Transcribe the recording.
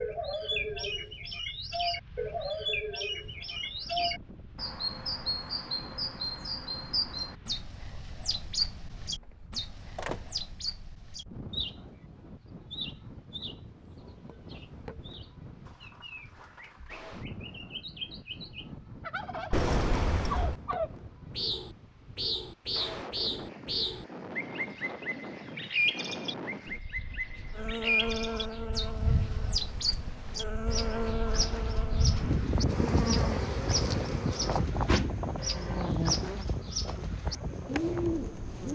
(no speech)